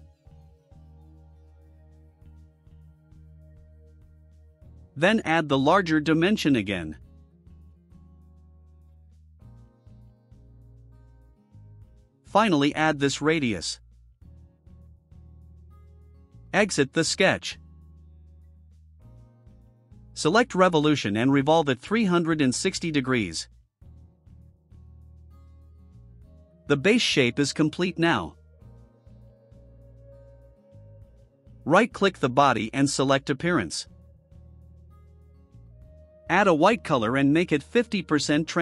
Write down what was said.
Then add the larger dimension again. Finally, add this radius. Exit the sketch. Select revolution and revolve it 360 degrees. The base shape is complete now. Right-click the body and select Appearance. Add a white color and make it 50% transparent.